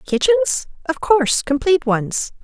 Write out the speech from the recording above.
Kitchens? Of course, complete ones.